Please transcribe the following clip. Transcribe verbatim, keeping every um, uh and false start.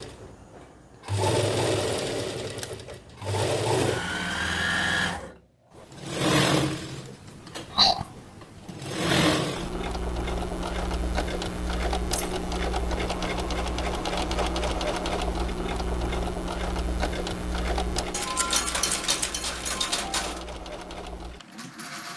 (no speech)